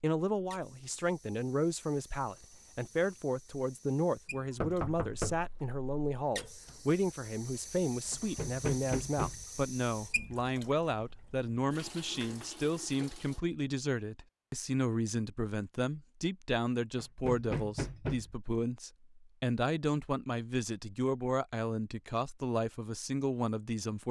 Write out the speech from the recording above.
In a little while he strengthened and rose from his pallet, and fared forth towards the north, where his widowed mother sat in her lonely hall, waiting for him whose fame was sweet in every man's mouth. But no, lying well out, that enormous machine still seemed completely deserted. I see no reason to prevent them. Deep down they're just poor devils, these Papuans. And I don't want my visit to Gueboroa Island to cost the life of a single one of these unfortunate